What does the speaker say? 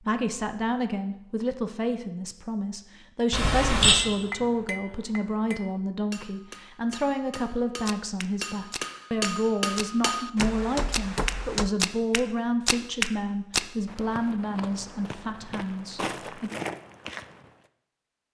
Maggie sat down again, with little faith in this promise, though she presently saw the tall girl putting a bridle on the donkey and throwing a couple of bags on his back. Where Gaul was not more like him, but was a bald, round-featured man with bland manners and fat hands.